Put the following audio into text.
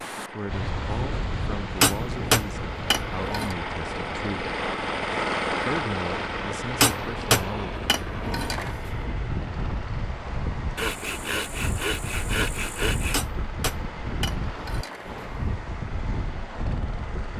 where it is evolved from the laws of reason, our only test of truth. Furthermore, the sense of personal knowledge.